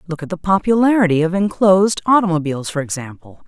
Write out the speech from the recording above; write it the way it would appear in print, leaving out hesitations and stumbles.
Look at the popularity of enclosed automobiles, for example.